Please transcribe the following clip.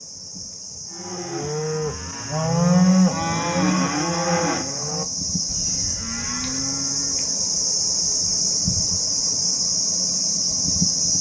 (no speech)